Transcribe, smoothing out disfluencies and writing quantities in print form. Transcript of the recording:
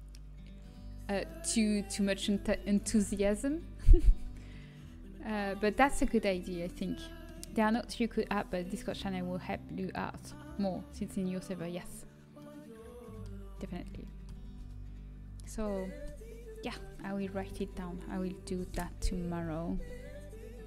too much enthusiasm. But that's a good idea, I think. There are notes you could add, but Discord channel will help you out more since in your server. Yes, definitely. So yeah, I will write it down. I will do that tomorrow.